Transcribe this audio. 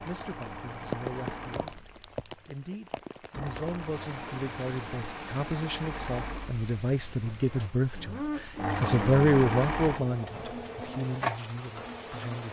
Mr. Barker was no less delighted. Indeed, in his own bosom he regarded both the composition itself and the device that had given birth to it as a very remarkable monument of human ingenuity.